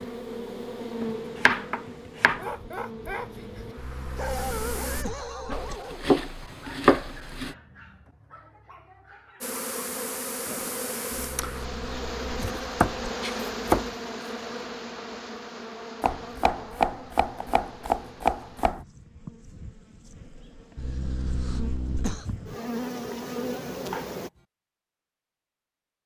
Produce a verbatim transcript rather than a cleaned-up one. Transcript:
(no speech)